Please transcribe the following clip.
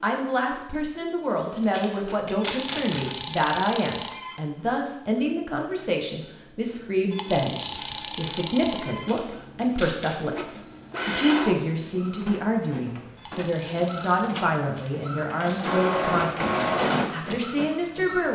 I'm the last person in the world to meddle with what don't concern me, that I am." And thus, ending the conversation, Miss Greeb vanished, with significant look and pursed up lips. The two figures seemed to be arguing, for their heads nodded violently and their arms waved constantly. "After seeing Mr.